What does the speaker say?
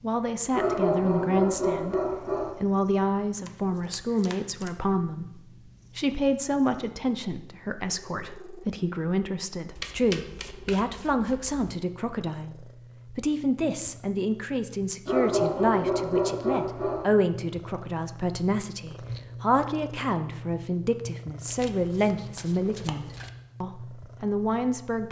While they sat together in the grandstand, and while the eyes of former schoolmates were upon them, she paid so much attention to her escort that he grew interested. True, he had flung hooks on to the crocodile, but even this and the increased insecurity of life to which it led, owing to the crocodile's pertinacity, hardly account for a vindictiveness so relentless and malignant. And the Weinsberg